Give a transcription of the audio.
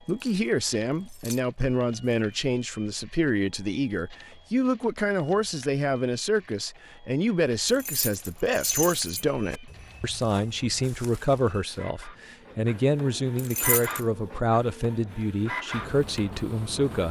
Looky here, Sam. And now Penrod's men are changed from the superior to the eager. You look what kind of horses they have in a circus, and you bet a circus has the best horses, don't it? Her sign, she seemed to recover herself, and again resuming the character of a proud, offended beauty, she curtsied to Umsuka.